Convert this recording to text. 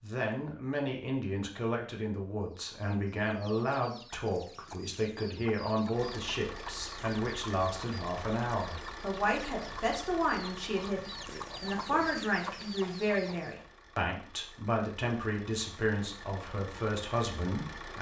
Then many Indians collected in the woods and began a loud talk which they could hear on board the ships, and which lasted half an hour. The wife had fetched the wine which she had hidden, and the farmer drank and grew very merry. Thanked by the temporary disappearance of her first husband,